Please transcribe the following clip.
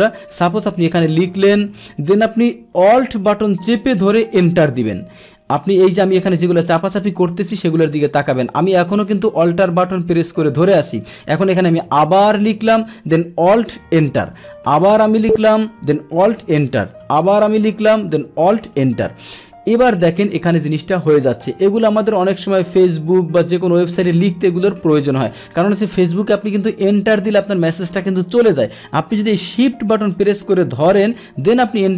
Suppose আপনি এখানে লিখলেন, দেন আপনি অল্ট বাটন চেপে ধরে এন্টার দিবেন। আপনি এই যে আমি এখানে যেগুলো চাপাচাপি করতেছি সেগুলোর দিকে তাকাবেন। আমি এখনও কিন্তু অল্টার বাটন প্রেস করে ধরে আসি। এখন এখানে আমি আবার লিখলাম, দেন অল্ট এন্টার, আবার আমি লিখলাম, দেন অল্ট এন্টার, আবার আমি লিখলাম, দেন অল্ট এন্টার। এবার দেখেন এখানে জিনিসটা হয়ে যাচ্ছে। এগুলো আমাদের অনেক সময় ফেসবুক বা যে কোনো ওয়েবসাইটে লিখতে এগুলোর প্রয়োজন হয়, কারণ হচ্ছে ফেসবুকে আপনি কিন্তু এন্টার দিলে আপনার মেসেজটা কিন্তু চলে যায়। আপনি যদি শিফট বাটন প্রেস করে ধরেন, দেন আপনি